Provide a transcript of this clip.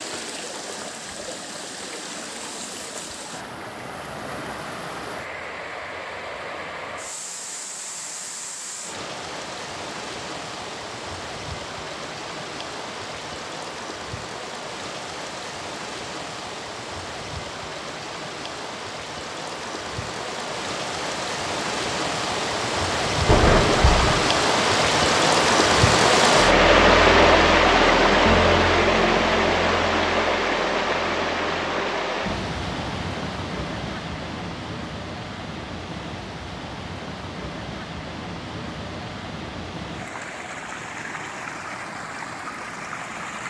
(no speech)